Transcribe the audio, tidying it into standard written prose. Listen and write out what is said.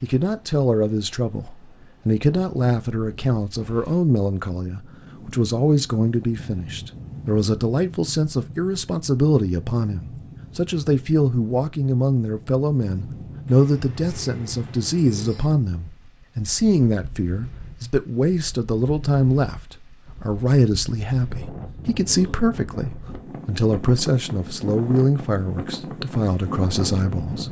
He could not tell her of his trouble, and he could not laugh at her accounts of her own melancholia, which was always going to be finished. There was a delightful sense of irresponsibility upon him, such as they feel who, walking among their fellow men, know that the death sentence of disease is upon them, and seeing that fear is but waste of the little time left, are riotously happy. He could see perfectly, until a procession of slow-wheeling fireworks defiled across his eyeballs.